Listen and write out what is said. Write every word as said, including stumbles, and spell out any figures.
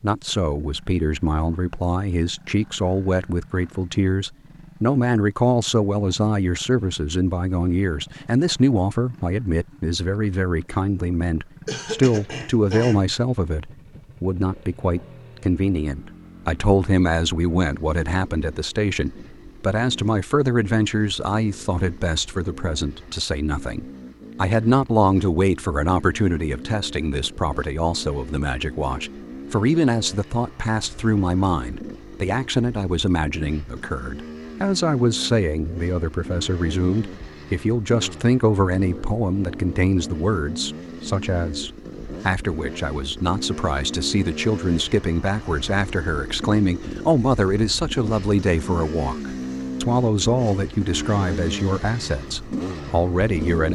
"Not so," was Peter's mild reply, his cheeks all wet with grateful tears. "No man recalls so well as I your services in bygone years, and this new offer, I admit, is very, very kindly meant. Still, to avail myself of it would not be quite convenient." I told him as we went what had happened at the station, but as to my further adventures, I thought it best for the present to say nothing. I had not long to wait for an opportunity of testing this property also of the magic watch, for even as the thought passed through my mind, the accident I was imagining occurred. "As I was saying," the other professor resumed, "if you'll just think over any poem that contains the words, such as..." After which I was not surprised to see the children skipping backwards after her, exclaiming, "Oh, Mother, it is such a lovely day for a walk." "Swallows all that you describe as your assets. Already you're an